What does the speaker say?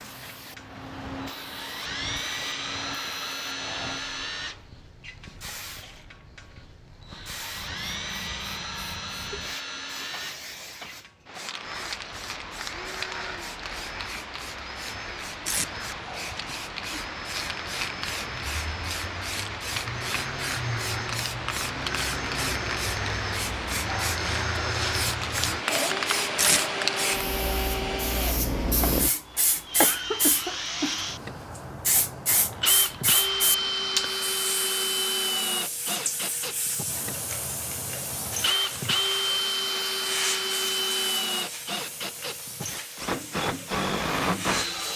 (no speech)